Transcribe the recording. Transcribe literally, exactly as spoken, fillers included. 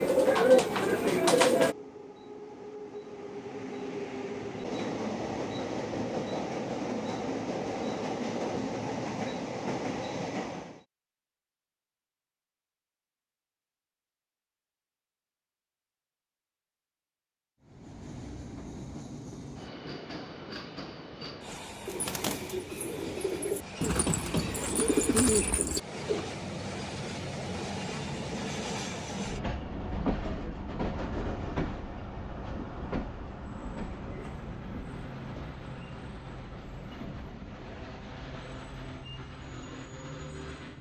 (no speech)